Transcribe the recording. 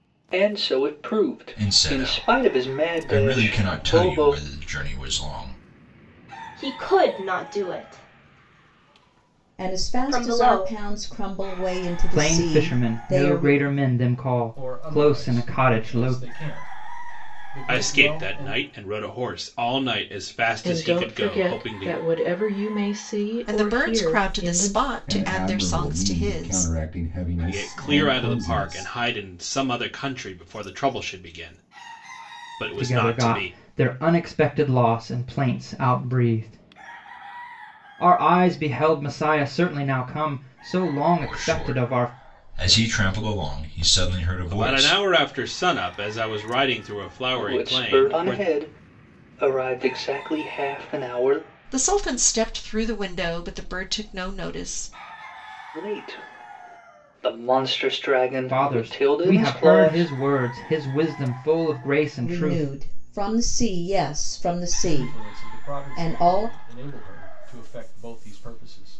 And so it proved. In spite of his mad dash, I really cannot tell you whether the journey was long. He could not do it. And as fast as our pounds crumble away into the sea, plain fishermen, no greater men them call, close in a cottage low. I escaped that night and rode a horse all night as fast as he could go, hoping to that whatever you may see and the birds crowd to the spot to add their songs to his. We get clear out of the park and hide in some other country before the trouble should begin. But it was not to be. Their unexpected loss and plaints outbreathed. Our eyes beheld Messiah certainly now come, so long expected of our... As he trampled along, he suddenly heard a voice. About an hour after sunup, as I was riding through a flowery plain... on ahead, arrived exactly half an hour... The Sultan stepped through the window, but the bird took no notice. Late. The monstrous dragon... Fathers, we have heard his words, his wisdom full of grace and truth. Renewed. From the sea, yes, from the sea. And all... enabled her to effect both these purposes.